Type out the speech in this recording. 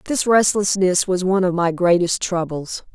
This restlessness was one of my greatest troubles.